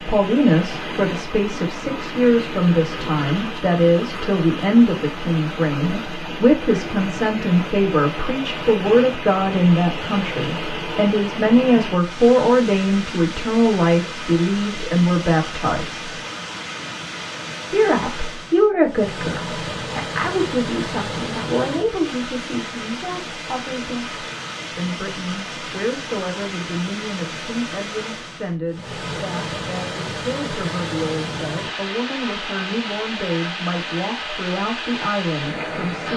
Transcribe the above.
Paulinus, for the space of 6 years from this time, that is, till the end of the king's reign, with his consent and favor, preached the word of God in that country, and as many as were foreordained to eternal life believed and were baptized. You're up. You are a good girl, and I will give you something that will enable you to see Jesus everything. In Britain, wheresoever the dominion of King Edward extended, that, as the still proverbially said, a woman with her newborn babe might walk throughout the island from